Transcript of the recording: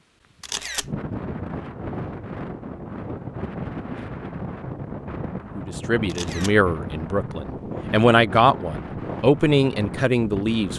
who distributed the Mirror in Brooklyn. And when I got one, opening and cutting the leaves